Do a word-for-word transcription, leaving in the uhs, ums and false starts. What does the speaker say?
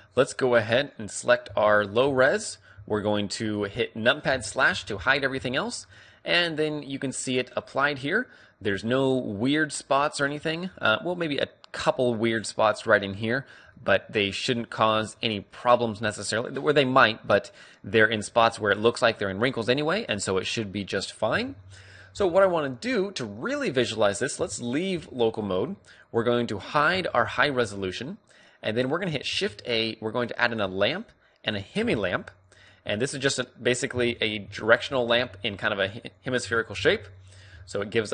Let's go ahead and select our low res. We're going to hit numpad slash to hide everything else, and then you can see it applied here. There's no weird spots or anything. Uh, well, maybe a couple weird spots right in here, but they shouldn't cause any problems necessarily, or they might, but they're in spots where it looks like they're in wrinkles anyway, and so it should be just fine. So what I want to do to really visualize this, let's leave local mode. We're going to hide our high resolution, and then we're going to hit Shift A. We're going to add in a lamp and a hemi lamp, and this is just a, basically a directional lamp in kind of a hemispherical shape. So it gives